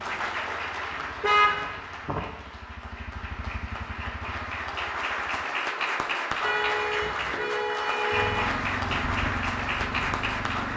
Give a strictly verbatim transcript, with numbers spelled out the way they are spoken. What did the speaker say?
(no speech)